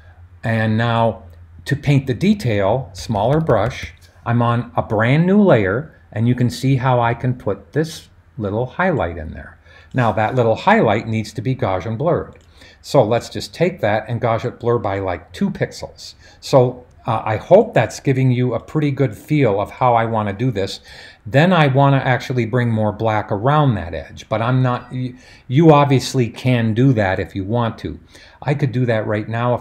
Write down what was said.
And now to paint the detail, smaller brush, I'm on a brand new layer, and you can see how I can put this little highlight in there. Now that little highlight needs to be Gaussian blurred. So let's just take that and Gaussian blur by like 2 pixels. So I hope that's giving you a pretty good feel of how I want to do this. Then I want to actually bring more black around that edge, but I'm not, you obviously can do that if you want to. I could do that right now if